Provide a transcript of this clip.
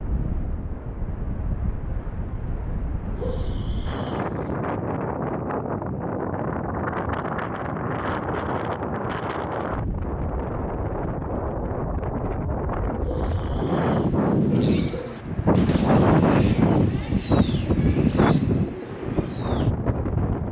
(no speech)